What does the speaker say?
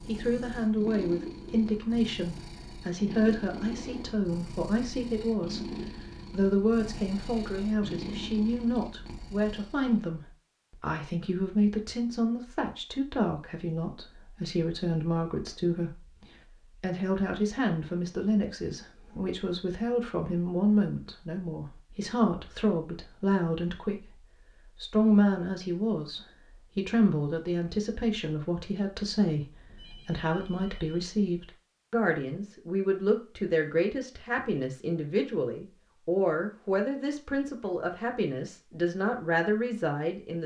He threw the hand away with indignation as he heard her icy tone, for icy it was, though the words came faltering out as if she knew not where to find them. "I think you have made the tints on the thatch too dark, have you not?" as he returned Margaret's to her, and held out his hand for Mr. Lennox's, which was withheld from him 1 moment, no more. His heart throbbed loud and quick. Strong man as he was, he trembled at the anticipation of what he had to say, and how it might be received. Guardians, we would look to their greatest happiness individually, or whether this principle of happiness does not rather reside in the